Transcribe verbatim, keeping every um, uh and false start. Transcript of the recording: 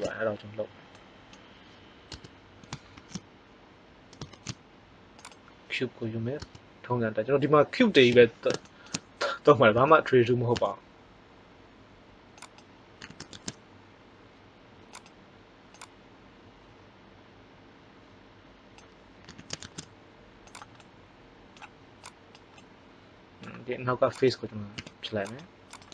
quả đâu trong lúc cube của chúng biết thông thường tại cho nó đi mà cube thì về tôi phải bám mặt truy zoom hộp bảo điện nào cả face của chúng ta lại đấy